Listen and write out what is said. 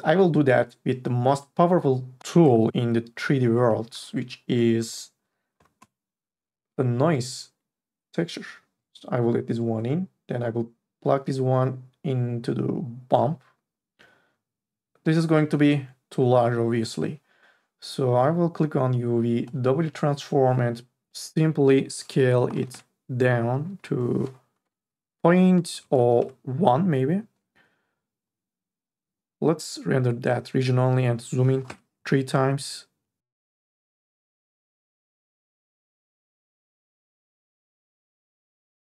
I will do that with the most powerful tool in the 3D worlds, which is the noise texture. So I will let this one in, then I will plug this one into the bump. This is going to be too large, obviously. So I will click on UV, double transform, and simply scale it down to 0.01 maybe. Let's render that region only and zoom in 3 times.